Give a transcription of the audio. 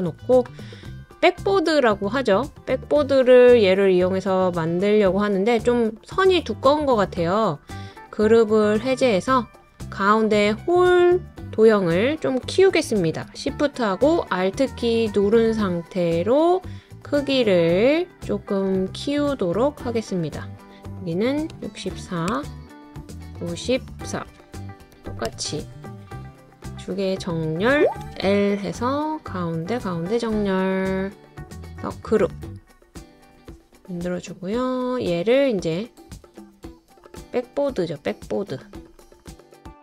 놓고 백보드라고 하죠. 백보드를 얘를 이용해서 만들려고 하는데 좀 선이 두꺼운 것 같아요. 그룹을 해제해서 가운데 홀 도형을 좀 키우겠습니다. Shift하고 Alt키 누른 상태로 크기를 조금 키우도록 하겠습니다. 여기는 64, 94 똑같이 두 개 정렬 L 해서 가운데 정렬 그룹 만들어주고요. 얘를 이제 백보드죠. 백보드